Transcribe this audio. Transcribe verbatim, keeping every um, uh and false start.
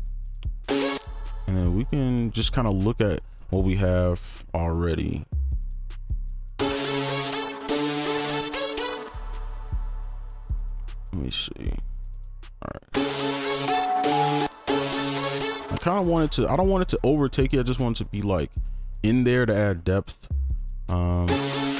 And then we can just kind of look at what we have already. Let me see. All right. I kind of wanted to, I don't want it to overtake it. I just want it to be like in there to add depth. Um,